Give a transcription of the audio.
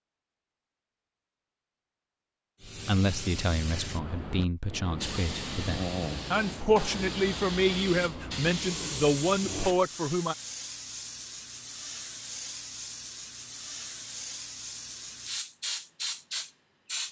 Unless the Italian restaurant had been perchance created for them. Unfortunately for me, you have mentioned the one poet for whom I...